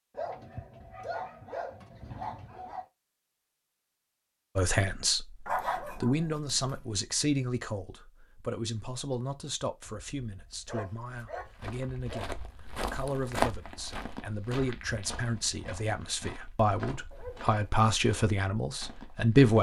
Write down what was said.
Both hands. The wind on the summit was exceedingly cold, but it was impossible not to stop for a few minutes to admire, again and again, the colour of the heavens and the brilliant transparency of the atmosphere. Firewood, hired pasture for the animals, and bivouac